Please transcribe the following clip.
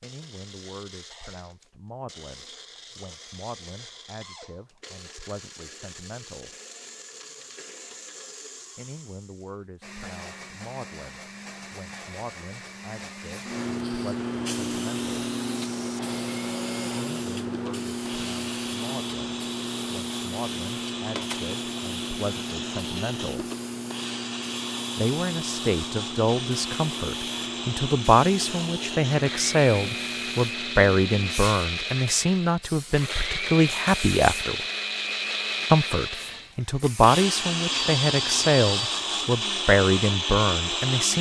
In England, the word is pronounced maudlin, whence maudlin, adjective, and pleasantly sentimental. In England, the word is pronounced maudlin, whence maudlin, adjective, and pleasantly sentimental. In England, the word is pronounced maudlin, whence maudlin, adjective, and pleasantly sentimental. They were in a state of dull discomfort, until the bodies from which they had exhaled were buried and burned, and they seemed not to have been particularly happy afterward. Comfort, until the bodies from which they had exhaled were buried and burned, and they seemed